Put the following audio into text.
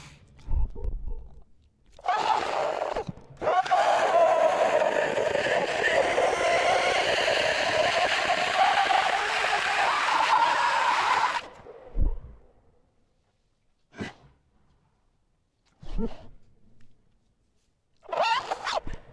(no speech)